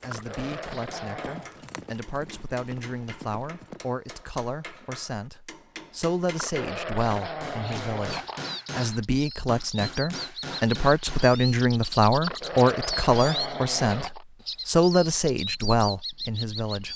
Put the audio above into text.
as the bee collects nectar and departs without injuring the flower or its color or scent, so let a sage dwell in his village. As the bee collects nectar and departs without injuring the flower or its color or scent, so let a sage dwell in his village.